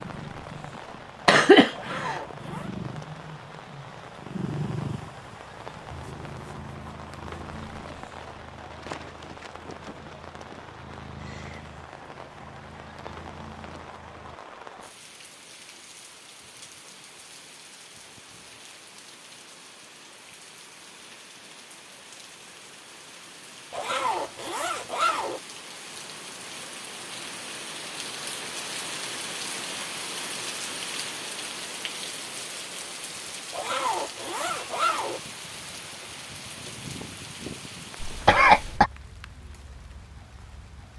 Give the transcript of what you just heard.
(no speech)